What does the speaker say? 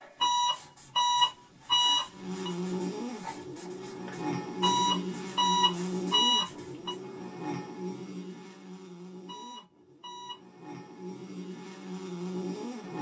(no speech)